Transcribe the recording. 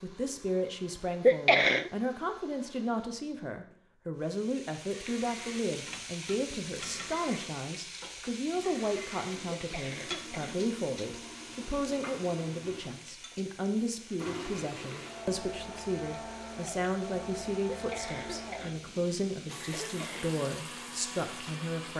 With this spirit she sprang forward, and her confidence did not deceive her. Her resolute effort threw back the lid, and gave to her astonished eyes the view of a white cotton counterpane, carefully folded, reposing at one end of the chest, in undisputed possession, as which succeeded, a sound like receding footsteps and the closing of a distant door struck on her affright.